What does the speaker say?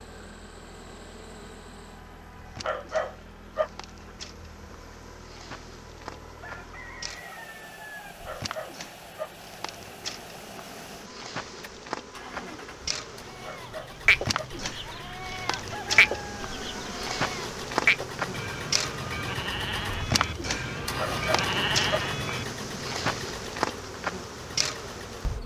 (no speech)